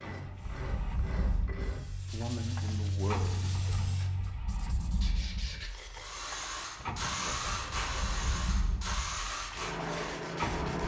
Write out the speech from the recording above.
woman in the world.